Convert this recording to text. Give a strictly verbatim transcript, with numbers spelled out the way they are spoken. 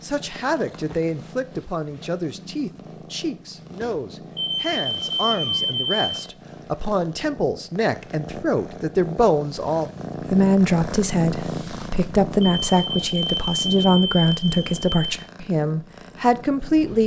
Such havoc did they inflict upon each other's teeth, cheeks, nose, hands, arms, and the rest; upon temples, neck, and throat, that their bones all... The man dropped his head, picked up the knapsack which he had deposited on the ground, and took his departure. Him had completely